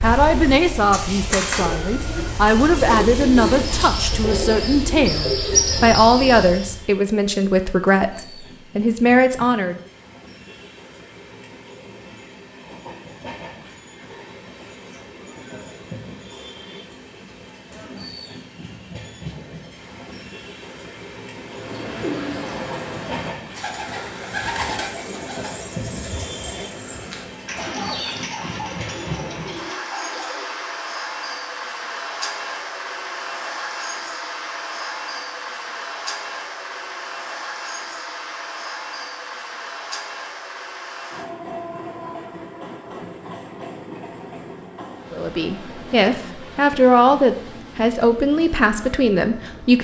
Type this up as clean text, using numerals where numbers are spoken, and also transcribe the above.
Had I been Aesop, he said slyly, I would have added another touch to a certain tale. By all the others, it was mentioned with regret, and his merits honored. Willoughby, if, after all that has openly passed between them, you